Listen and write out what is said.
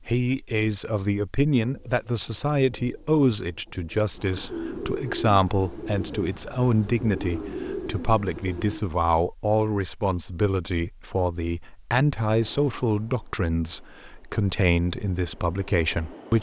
He is of the opinion that the society owes it to justice, to example, and to its own dignity to publicly disavow all responsibility for the anti-social doctrines contained in this publication, which